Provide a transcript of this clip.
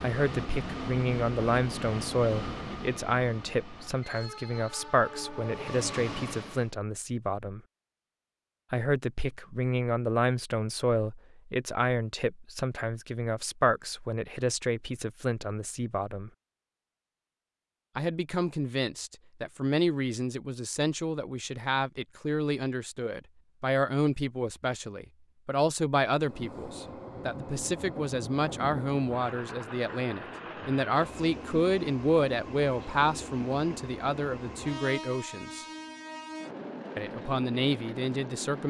I heard the pick ringing on the limestone soil, its iron tip sometimes giving off sparks when it hit a stray piece of flint on the sea bottom. I heard the pick ringing on the limestone soil, its iron tip sometimes giving off sparks when it hit a stray piece of flint on the sea bottom. I had become convinced that for many reasons it was essential that we should have it clearly understood, by our own people especially, but also by other peoples, that the Pacific was as much our home waters as the Atlantic, and that our fleet could and would at will pass from one to the other of the two great oceans. Upon the Navy, then did the